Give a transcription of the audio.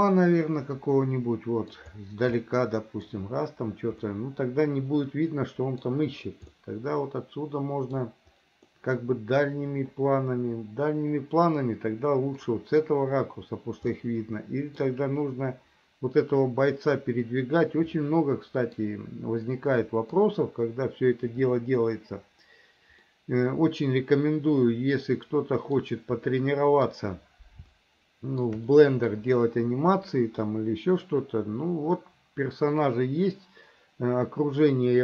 наверное, какого-нибудь вот сдалека, допустим, раз там что-то, ну тогда не будет видно, что он там ищет. Тогда вот отсюда можно как бы дальними планами тогда лучше вот с этого ракурса, потому что их видно. Или тогда нужно вот этого бойца передвигать. Очень много, кстати, возникает вопросов, когда все это дело делается. Очень рекомендую, если кто-то хочет потренироваться, ну, в Blender делать анимации там или еще что-то. Ну вот персонажи есть, окружение